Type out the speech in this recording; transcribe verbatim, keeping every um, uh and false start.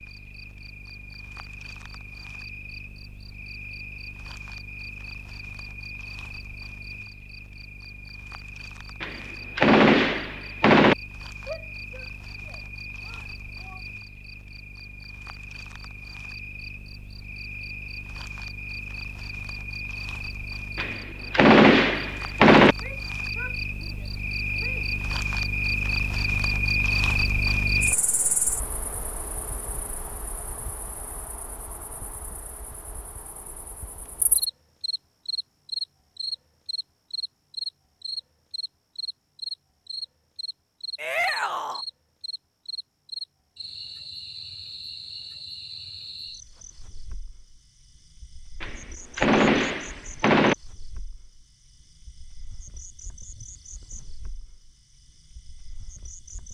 (no speech)